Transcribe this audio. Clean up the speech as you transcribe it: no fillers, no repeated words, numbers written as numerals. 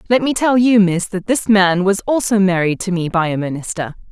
Let me tell you, miss, that this man was also married to me by a minister.